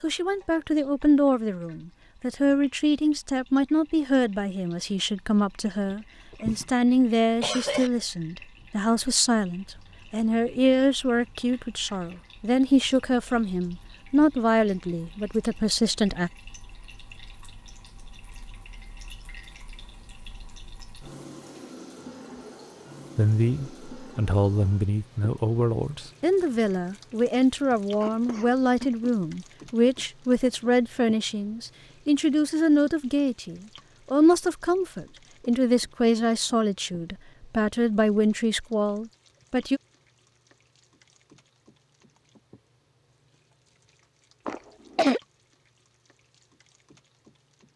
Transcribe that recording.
So she went back to the open door of the room, that her retreating step might not be heard by him as he should come up to her, and standing there she still listened. The house was silent, and her ears were acute with sorrow. Then he shook her from him, not violently, but with a persistent act. Then we, and hold them beneath no overlords. In the villa, we enter a warm, well-lighted room, which, with its red furnishings, introduces a note of gaiety, almost of comfort, into this quasi-solitude, battered by wintry squall. But you...